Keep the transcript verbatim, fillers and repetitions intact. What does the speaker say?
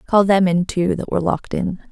call them in too that were locked in.